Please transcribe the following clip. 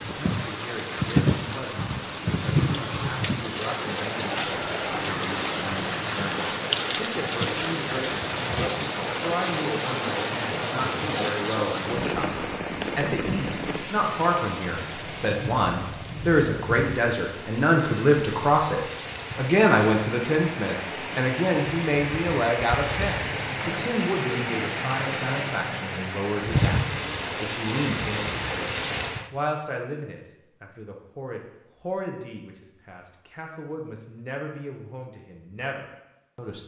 Honestly, Gary, because we have to rock the banking sector in America. This is the first time you've heard this. So I knew it would not go very well in Wichita. At the east, not far from here, said one, there is a great desert, and none could live to cross it. Again I went to the tinsmith, and again he made me a leg out of tin. The Tin Woodman gave a sigh of satisfaction and lowered his hat, which he leaned against. Whilst I live in it, after the horrid, horrid deed which is past, Castlewood must never be a home to him, never. Noticed